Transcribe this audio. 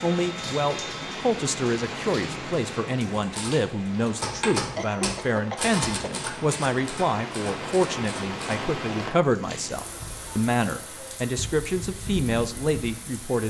Only, well, Colchester is a curious place for anyone to live who knows the truth about an affair in Kensington, was my reply, for fortunately I quickly recovered myself. The manner and descriptions of females lately reported